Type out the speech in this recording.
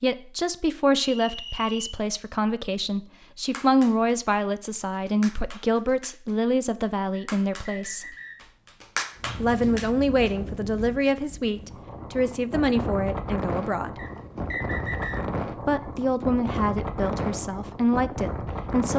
Yet just before she left Patty's Place for convocation, she flung Roy's violets aside and put Gilbert's lilies of the valley in their place. Levin was only waiting for the delivery of his wheat to receive the money for it and go abroad. But the old woman had it built herself and liked it, and so